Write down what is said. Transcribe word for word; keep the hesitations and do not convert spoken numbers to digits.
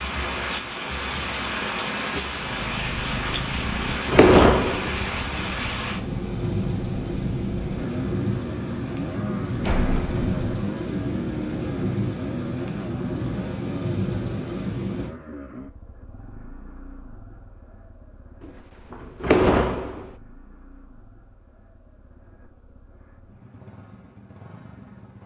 (no speech)